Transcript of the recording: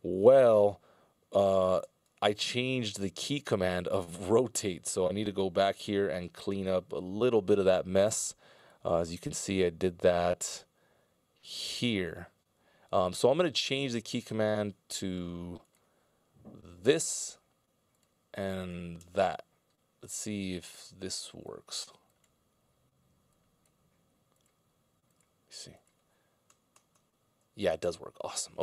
Well, I changed the key command of rotate, so I need to go back here and clean up a little bit of that mess. As you can see, I did that here. So I'm going to change the key command to this and that. Let's see if this works. Let's see. Yeah, it does work. Awesome.